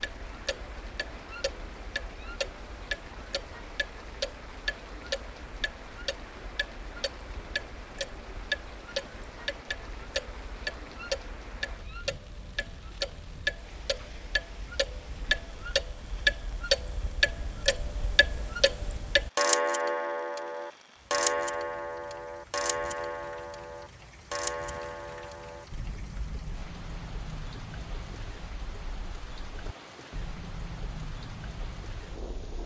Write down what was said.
(no speech)